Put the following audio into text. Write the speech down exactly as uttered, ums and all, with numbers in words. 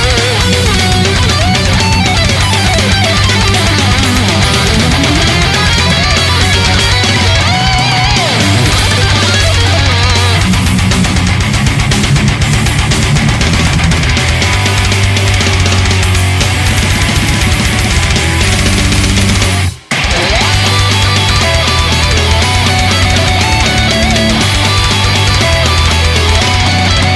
(no speech)